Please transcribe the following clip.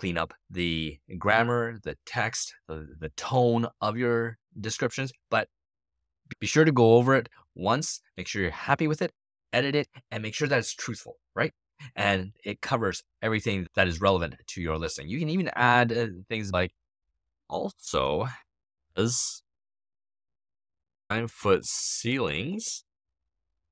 clean up the grammar, the text, the tone of your descriptions, but be sure to go over it once, make sure you're happy with it, edit it, and make sure that it's truthful, right? And it covers everything that is relevant to your listing. You can even add things like, also as 9-foot ceilings